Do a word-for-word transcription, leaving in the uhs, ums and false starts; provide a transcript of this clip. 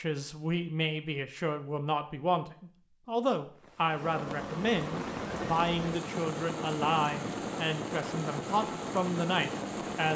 as we may be assured will not be wanting, although I rather recommend buying the children alive and dressing them hot from the knife, as